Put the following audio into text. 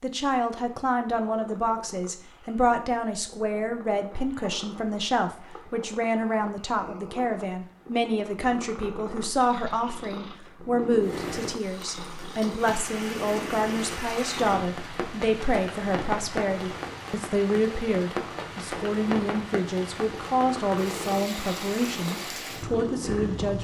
The child had climbed on one of the boxes and brought down a square red pincushion from the shelf, which ran around the top of the caravan. Many of the country people who saw her offering were moved to tears, and blessing the old gardener's pious daughter, they prayed for her prosperity. As they reappeared, escorting the individuals who had caused all these solemn preparations toward the seat of judgment,